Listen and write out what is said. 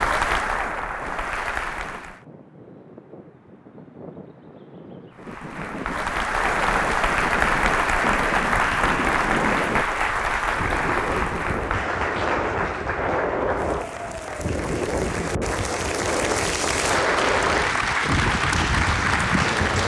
(no speech)